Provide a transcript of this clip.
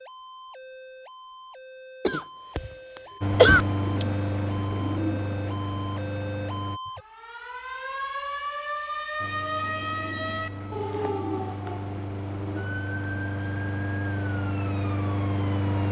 (no speech)